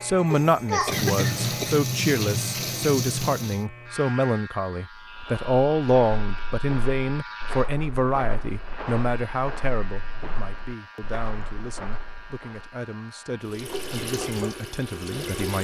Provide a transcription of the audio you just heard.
So monotonous it was, so cheerless, so disheartening, so melancholy, that all longed, but in vain, for any variety, no matter how terrible it might be. Down to listen, looking at Adam steadily and listening attentively that he might